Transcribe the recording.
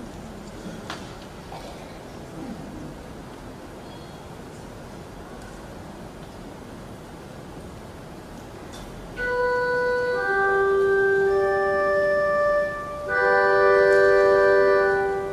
(no speech)